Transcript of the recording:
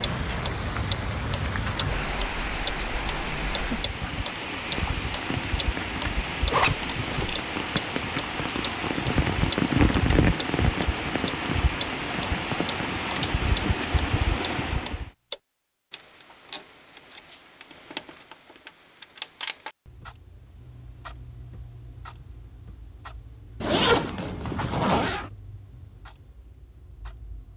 (no speech)